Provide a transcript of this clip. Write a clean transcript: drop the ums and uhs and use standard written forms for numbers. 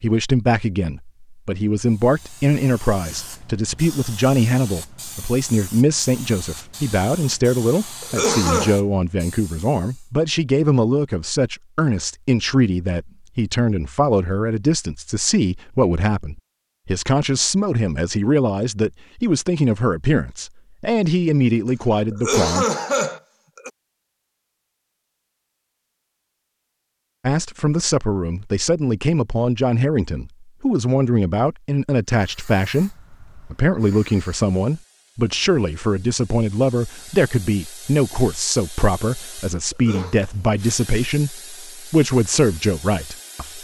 He wished him back again, but he was embarked in an enterprise to dispute with Johnny Hannibal, a place near Miss St. Joseph. He bowed and stared a little at seeing Joe on Vancouver's arm, but she gave him a look of such earnest entreaty that he turned and followed her at a distance to see what would happen. His conscience smote him as he realized that he was thinking of her appearance, and he immediately quieted the qualm, Passed from the supper room, they suddenly came upon John Harrington, who was wandering about in an unattached fashion, apparently looking for someone. But surely for a disappointed lover, there could be no course so proper as a speedy death by dissipation, which would serve Joe right.